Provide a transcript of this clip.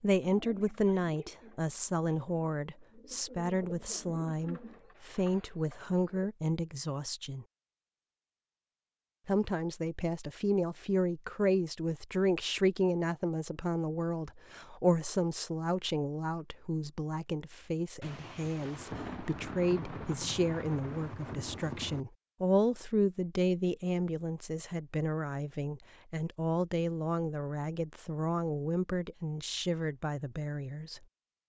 They entered with the night, a sullen horde, spattered with slime, faint with hunger and exhaustion. Sometimes they passed a female fury crazed with drink shrieking anathemas upon the world, or some slouching lout whose blackened face and hands betrayed his share in the work of destruction. All through the day the ambulances had been arriving, and all day long the ragged throng whimpered and shivered by the barriers.